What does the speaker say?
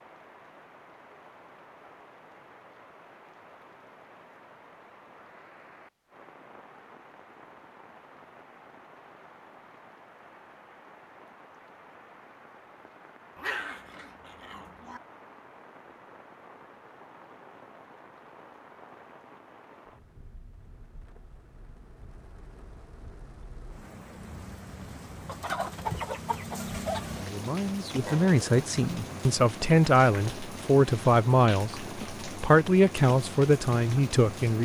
With the merry sightseeing of Tent Island, 4 to 5 miles, partly accounts for the time he took in